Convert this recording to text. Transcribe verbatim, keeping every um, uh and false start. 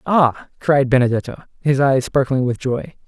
"Ah!" cried Benedetto, his eyes sparkling with joy.